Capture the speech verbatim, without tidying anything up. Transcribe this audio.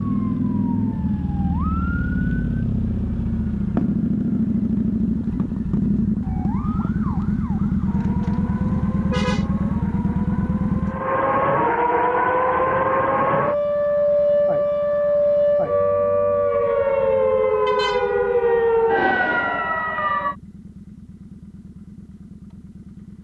(no speech)